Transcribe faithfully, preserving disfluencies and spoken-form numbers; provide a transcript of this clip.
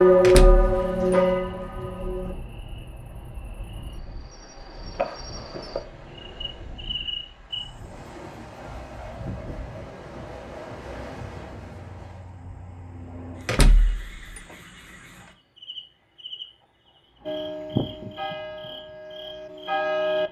(no speech)